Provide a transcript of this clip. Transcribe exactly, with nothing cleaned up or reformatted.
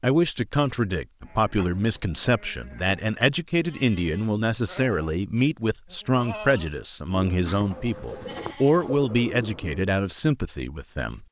I wish to contradict the popular misconception that an educated Indian will necessarily meet with strong prejudice among his own people, or will be educated out of sympathy with them.